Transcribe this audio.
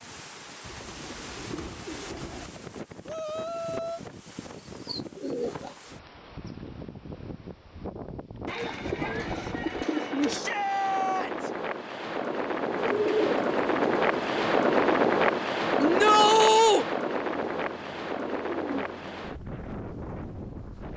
No!